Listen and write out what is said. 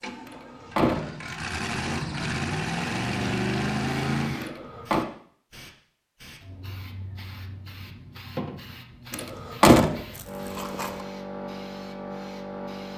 (no speech)